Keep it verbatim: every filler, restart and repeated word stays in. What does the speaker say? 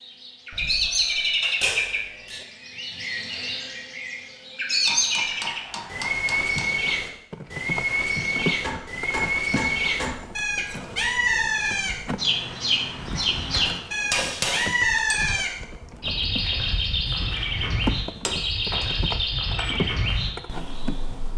(no speech)